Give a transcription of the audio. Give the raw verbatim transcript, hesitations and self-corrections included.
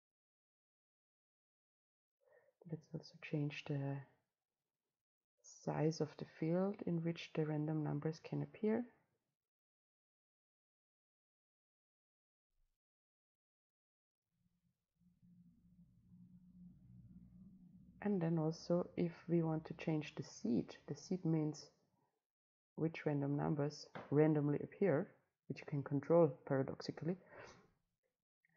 Let's also change the size of the field in which the random numbers can appear. And then also, if we want to change the seed, the seed means which random numbers randomly appear, which you can control paradoxically.